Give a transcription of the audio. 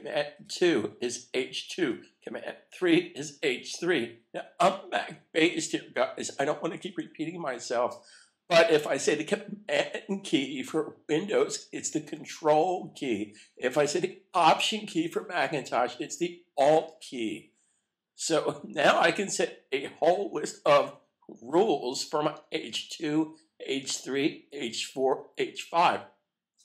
Command 2 is H2. Command 3 is H3. Now, I'm back-based here, guys. I don't want to keep repeating myself. But if I say the command key for Windows, it's the control key. If I say the option key for Macintosh, it's the alt key. So now I can set a whole list of rules for my H2, H3, H4, H5.